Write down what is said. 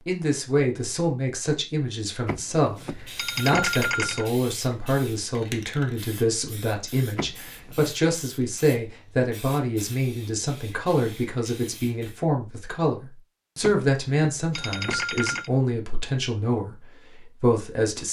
In this way, the soul makes such images from itself, not that the soul or some part of the soul be turned into this or that image, but just as we say that a body is made into something colored because of its being informed with color. Observe that man sometimes is only a potential knower, both as to